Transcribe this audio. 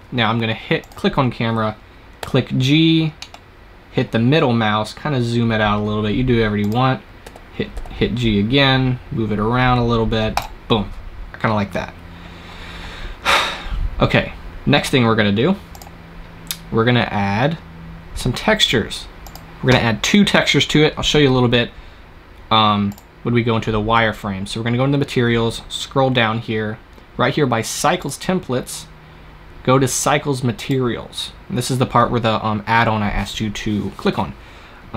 Now I'm going to click on camera, click G, hit the middle mouse, kind of zoom it out a little bit. You do whatever you want. Hit G again, move it around a little bit. Boom. Kind of like that. Okay, next thing we're going to do, we're going to add some textures. We're going to add 2 textures to it. I'll show you a little bit when we go into the wireframe. So we're going to go into the materials, scroll down here, right here by Cycles Templates, go to Cycles Materials. And this is the part where the add-on I asked you to click on.